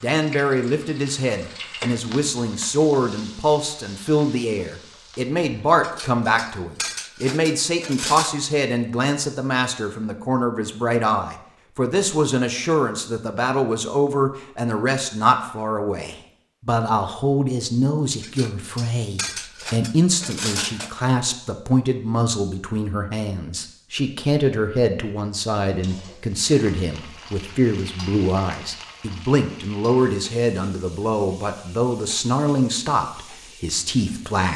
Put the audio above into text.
Danbury lifted his head, and his whistling soared and pulsed and filled the air. It made Bart come back to him. It made Satan toss his head and glance at the master from the corner of his bright eye, for this was an assurance that the battle was over and the rest not far away. "But I'll hold his nose if you're afraid." And instantly she clasped the pointed muzzle between her hands. She canted her head to one side and considered him with fearless blue eyes. He blinked and lowered his head under the blow, but though the snarling stopped, his teeth flashed.